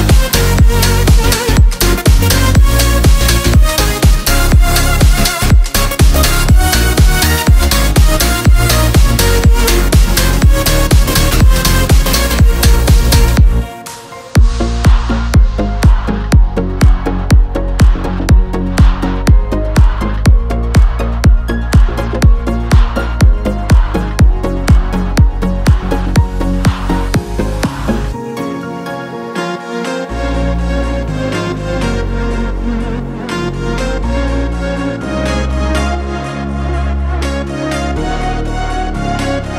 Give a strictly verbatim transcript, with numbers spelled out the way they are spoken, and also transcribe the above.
(no speech)